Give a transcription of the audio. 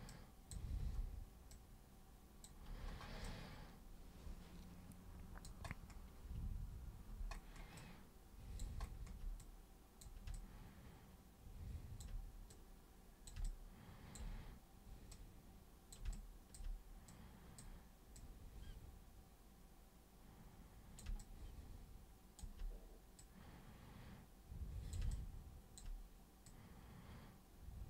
(no speech)